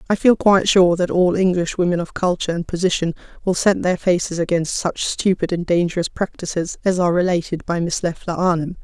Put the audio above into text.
I feel quite sure that all English women of culture and position will set their faces against such stupid and dangerous practices as are related by Miss Leffler Arnhem.